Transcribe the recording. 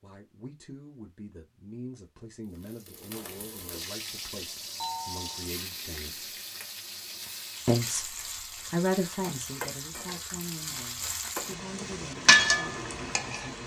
why we too would be the means of placing the men of the inner world in their rightful place among created things. Thanks. I rather fancy that it was like one window.